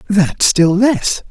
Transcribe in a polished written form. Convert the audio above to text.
That's still less.